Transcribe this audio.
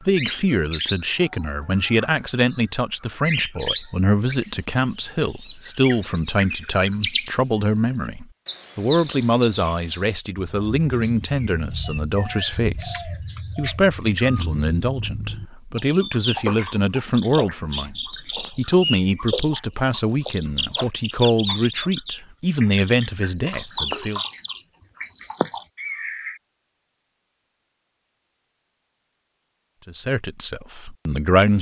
vague fear that had shaken her when she had accidentally touched the French boy on her visit to Camp's Hill still from time to time troubled her memory. The worldly mother's eyes rested with a lingering tenderness on the daughter's face. He was perfectly gentle and indulgent, but he looked as if he lived in a different world from mine. He told me he proposed to pass a week in what he called retreat. Even the event of his death had failed. To assert itself on the grounds